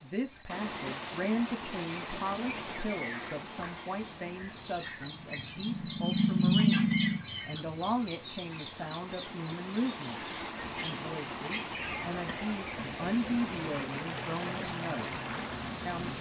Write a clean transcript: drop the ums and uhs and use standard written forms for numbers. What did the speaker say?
This passage ran between polished pillars of some white-veined substance of deep ultramarine, and along it came the sound of human movements and voices, and a deep, undeviating droning note. Now,